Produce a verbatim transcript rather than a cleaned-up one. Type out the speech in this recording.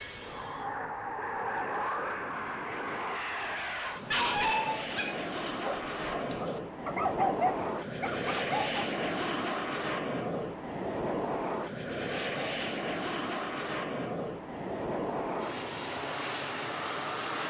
(no speech)